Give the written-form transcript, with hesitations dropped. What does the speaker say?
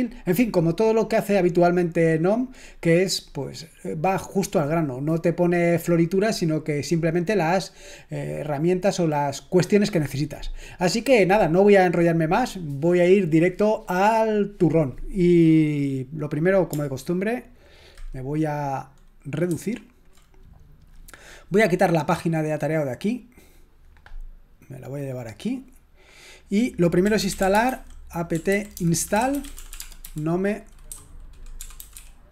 En fin, como todo lo que hace habitualmente GNOME, que es, pues, va justo al grano, no te pone florituras, sino que simplemente las herramientas o las cuestiones que necesitas. Así que nada, no voy a enrollarme más, voy a ir directo al turrón. Y lo primero, como de costumbre, me voy a reducir. Voy a quitar la página de atareado de aquí. Me la voy a llevar aquí. Y lo primero es instalar apt install gnome